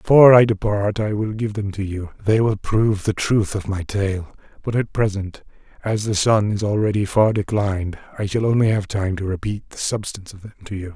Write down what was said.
Before I depart, I will give them to you. They will prove the truth of my tale. But at present, as the sun is already far declined, I shall only have time to repeat the substance of them to you.